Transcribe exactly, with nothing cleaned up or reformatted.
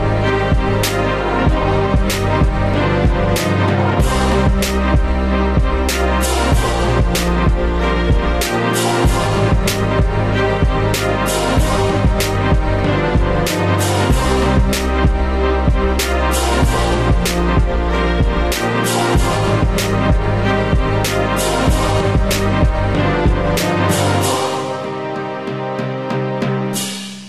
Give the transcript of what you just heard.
(no speech)